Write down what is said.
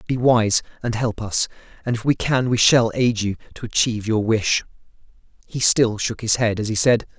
Be wise and help us, and if we can, we shall aid you to achieve your wish." He still shook his head as he said,